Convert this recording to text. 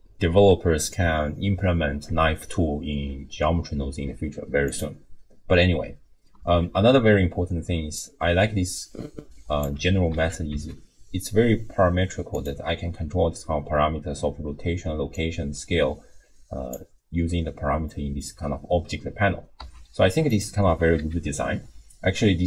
developers can implement knife tool in geometry nodes in the future very soon. But anyway, another very important thing is I like this general method is it's very parametrical, that I can control this kind of parameters of rotation, location, scale using the parameter in this kind of object panel. So I think this is kind of very good design. Actually,